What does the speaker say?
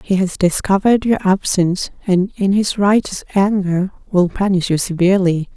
He has discovered your absence, and in his righteous anger will punish you severely.